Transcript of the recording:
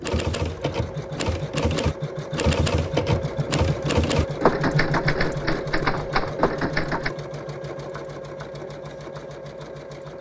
(no speech)